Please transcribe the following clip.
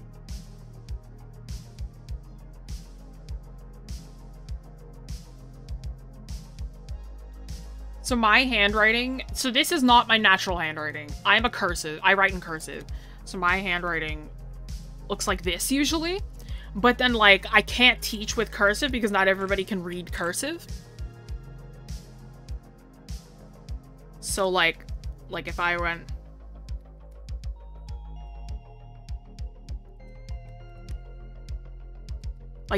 So my handwriting, so this is not my natural handwriting. I'm a cursive. I write in cursive. So my handwriting looks like this usually. But then, like, I can't teach with cursive because not everybody can read cursive. So, like if I went...